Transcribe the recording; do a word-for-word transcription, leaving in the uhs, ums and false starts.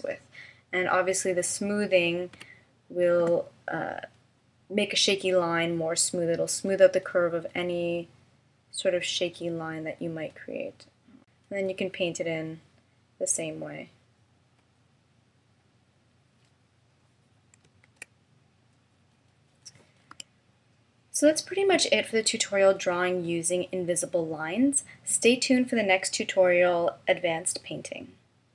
with. And obviously the smoothing will uh, make a shaky line more smooth. It'll smooth out the curve of any sort of shaky line that you might create. And then you can paint it in the same way. So that's pretty much it for the tutorial drawing using invisible lines. Stay tuned for the next tutorial, Advanced Painting.